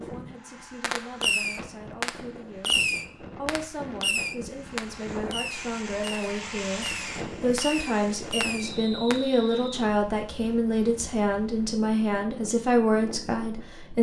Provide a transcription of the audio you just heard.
One had succeeded another by my side all through the year. Always someone whose influence made my heart stronger and my way clearer. Though sometimes it has been only a little child that came and laid its hand into my hand as if I were its guide,